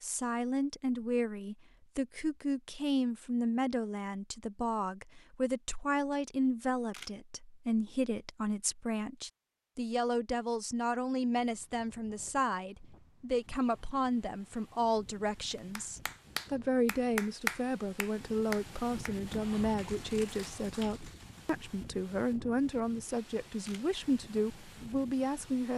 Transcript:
Silent and weary, the cuckoo came from the meadowland to the bog, where the twilight enveloped it and hid it on its branch. The yellow devils not only menace them from the side, they come upon them from all directions. That very day, Mr. Fairbrother went to the Lowick parsonage on the nag which he had just set up. Attachment to her, and to enter on the subject as you wish me to do, will be asking her